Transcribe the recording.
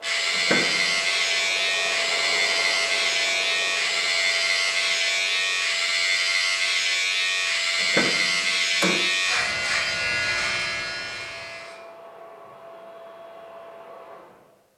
(no speech)